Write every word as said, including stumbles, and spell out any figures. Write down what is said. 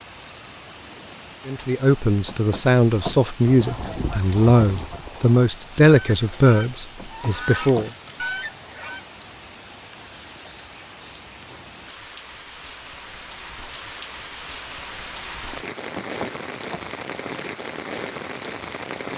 Gently opens to the sound of soft music, and lo, the most delicate of birds is before.